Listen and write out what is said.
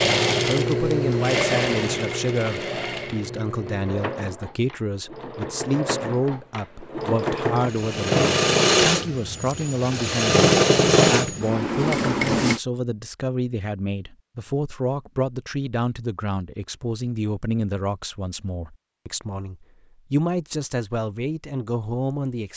Going for putting in white sand instead of sugar," teased Uncle Daniel, as the caterers, with sleeves rolled up, worked hard over the line. Chunky was trotting along behind them, the fat boy full of importance over the discovery they had made. The fourth rock brought the tree down to the ground, exposing the opening in the rocks once more. Next morning, "You might just as well wait and go home on the